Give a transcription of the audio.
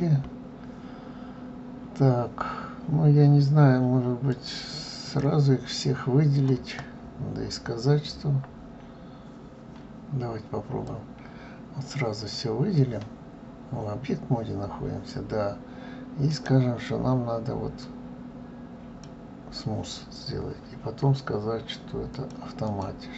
Так, ну я не знаю, может быть сразу их всех выделить, да и сказать, что... Давайте попробуем. Вот сразу все выделим. В объект моде находимся, да. И скажем, что нам надо вот смус сделать. И потом сказать, что это автоматиш.